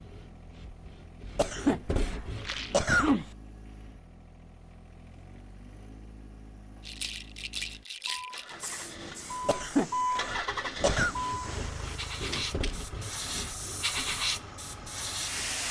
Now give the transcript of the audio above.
(no speech)